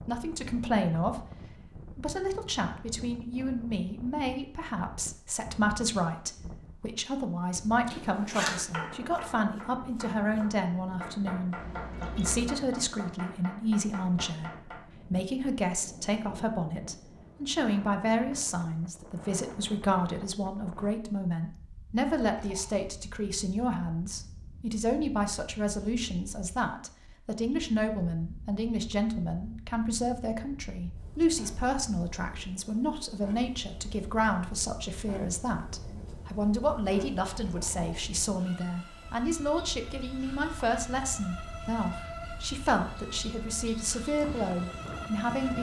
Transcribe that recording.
nothing to complain of, but a little chat between you and me may, perhaps, set matters right, which otherwise might become troublesome. She got Fanny up into her own den one afternoon and seated her discreetly in an easy armchair, making her guest take off her bonnet and showing by various signs that the visit was regarded as one of great moment. Never let the estate decrease in your hands. It is only by such resolutions as that English noblemen and English gentlemen can preserve their country. Lucy's personal attractions were not of a nature to give ground for such a fear as that. I wonder what Lady Lufton would say if she saw me there, and his lordship giving me my first lesson. Now, she felt that she had received a severe blow in having been